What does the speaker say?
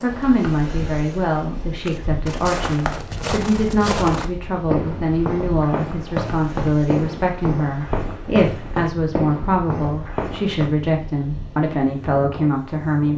Her coming might be very well if she accepted Archie, but he did not want to be troubled with any renewal of his responsibility respecting her, if, as was more probable, she should reject him. "What if any fellow came up to Hermy?"